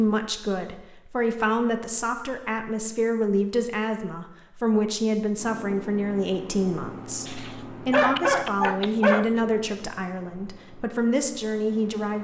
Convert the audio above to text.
much good, for he found that the softer atmosphere relieved his asthma, from which he had been suffering for nearly 18 months. In August following he made another trip to Ireland, but from this journey he derived